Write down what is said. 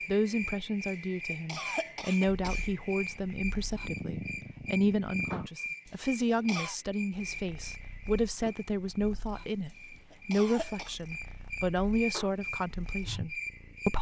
Those impressions are dear to him, and no doubt he hoards them imperceptibly, and even unconsciously. A physiognomist studying his face would have said that there was no thought in it, no reflection, but only a sort of contemplation.